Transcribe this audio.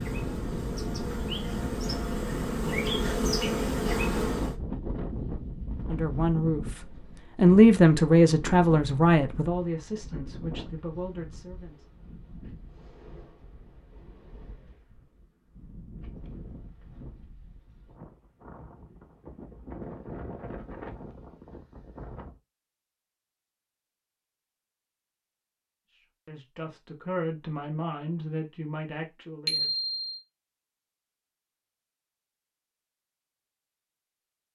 under one roof, and leave them to raise a traveler's riot with all the assistance which the bewildered servants. It has just occurred to my mind that you might actually have